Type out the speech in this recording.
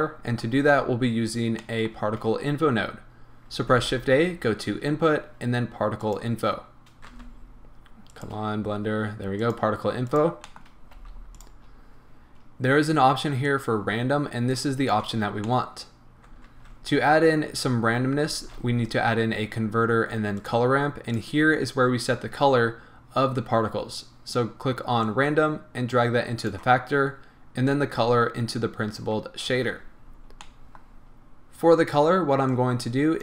And to do that, we'll be using a particle info node. So press Shift A, go to Input, and then Particle Info. Come on, Blender. There we go, Particle Info. There is an option here for random, and this is the option that we want. To add in some randomness, we need to add in a converter and then color ramp, and here is where we set the color of the particles. So click on Random and drag that into the factor, and then the color into the principled shader. For the color, what I'm going to do